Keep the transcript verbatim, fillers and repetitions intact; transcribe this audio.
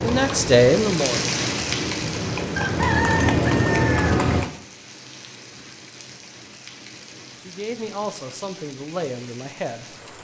The next day in the morning, he gave me also something to lay under my head.